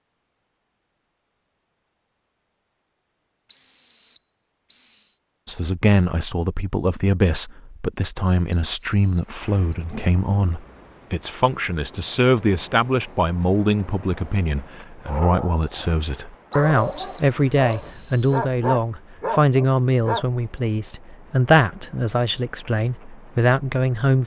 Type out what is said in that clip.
As again I saw the people of the abyss, but this time in a stream that flowed and came on. Its function is to serve the established by moulding public opinion, and right well it serves it. We're out every day and all day long, finding our meals when we pleased, and that, as I shall explain, without going home